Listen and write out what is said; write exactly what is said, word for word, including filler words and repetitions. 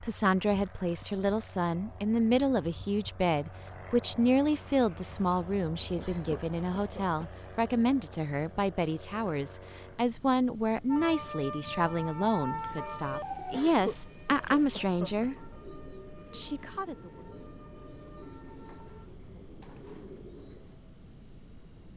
Cassandra had placed her little son in the middle of a huge bed which nearly filled the small room she had been given in a hotel recommended to her by Betty Towers as one where nice ladies traveling alone could stop. "Yes, I- I'm a stranger." She caught at the word.